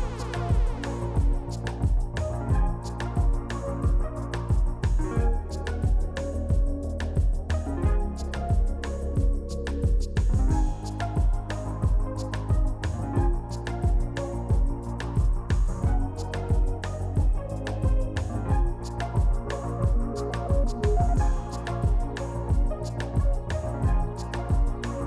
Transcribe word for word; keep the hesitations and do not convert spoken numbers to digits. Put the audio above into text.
(no speech)